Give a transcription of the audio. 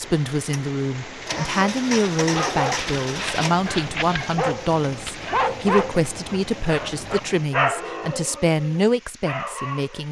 husband was in the room and handing me a roll of bank bills amounting to $100. He requested me to purchase the trimmings and to spare no expense in making